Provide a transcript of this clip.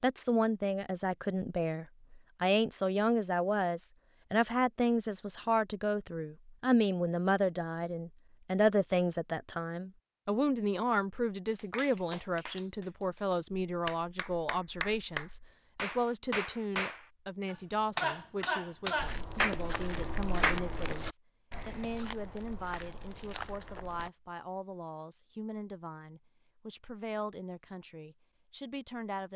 That's the one thing as I couldn't bear. I ain't so young as I was, and I've had things as was hard to go through. I mean when the mother died and other things at that time." A wound in the arm proved a disagreeable interruption to the poor fellow's meteorological observations, as well as to the tune of Nancy Dawson, which he was whistling. Reasonable deemed it somewhat iniquitous that men who had been invited into a course of life by all the laws, human and divine, which prevailed in their country, should be turned out of